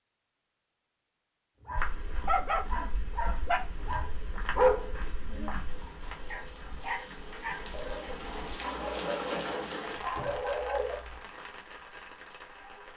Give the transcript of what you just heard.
(no speech)